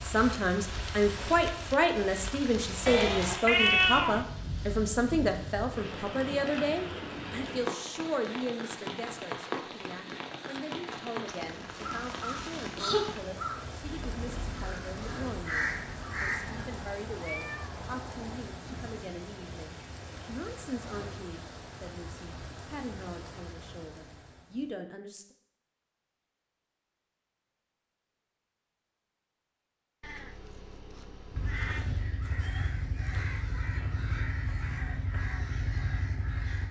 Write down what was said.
Sometimes I'm quite frightened that Stephen should say that he has spoken to Papa, and from something that fell from Papa the other day, I feel sure he and Mr. Guest are expecting that. When they reached home again, they found Uncle and Aunt Philip seated with Mrs. Tulliver in the drawing room, and Stephen hurried away, asking leave to come again in the evening. "Nonsense, Auntie," said Lucy, patting her Aunt Tulliver's shoulder. "You don't understand."